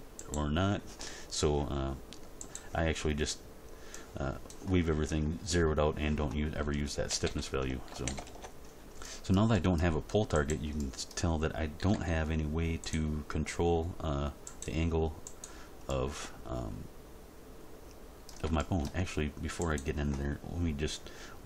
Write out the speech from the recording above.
or not. So I actually just leave everything zeroed out and don't ever use that stiffness value. So now that I don't have a pull target, you can tell that I don't have any way to control the angle of my bone. Actually, before I get in there, let me just